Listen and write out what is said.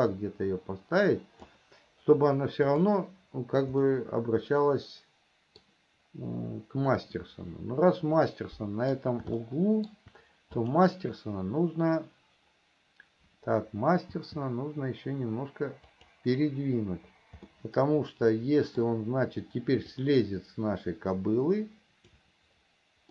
где-то ее поставить, чтобы она все равно как бы обращалась к Мастерсону. Но раз Мастерсон на этом углу, то Мастерсона нужно еще немножко передвинуть. Потому что если он, значит, теперь слезет с нашей кобылы,